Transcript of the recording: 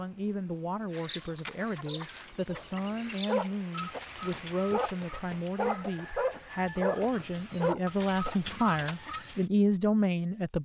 among even the water worshippers of Eridu that the sun and moon, which rose from the primordial deep, had their origin in the everlasting fire in Ea's domain at the